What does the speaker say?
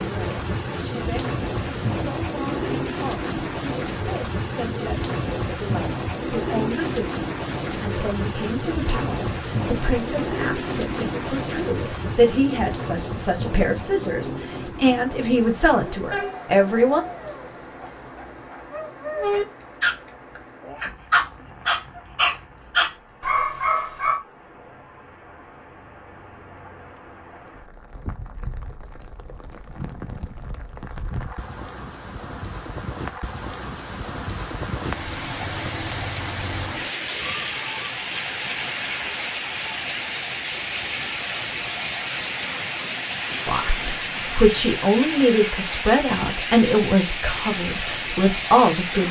She went so far in thought he was quite selfless in all decisions, and when he came to the palace the Princess asked him if it were true that he had such a pair of scissors, and if he would sell it to her. Everyone which she only needed to spread out, and it was covered with all the good